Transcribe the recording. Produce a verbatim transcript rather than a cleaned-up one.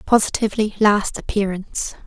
Positively last appearance.